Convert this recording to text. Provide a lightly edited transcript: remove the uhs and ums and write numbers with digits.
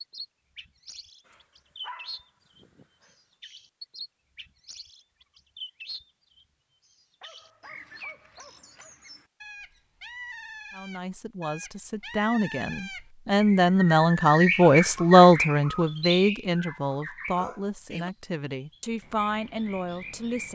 How nice it was to sit down again. And then the melancholy voice lulled her into a vague interval of thoughtless inactivity. Too fine and loyal to listen